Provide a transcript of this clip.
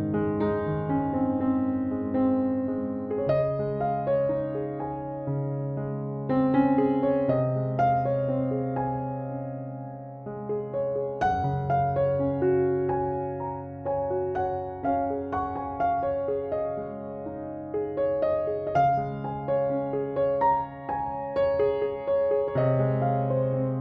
(no speech)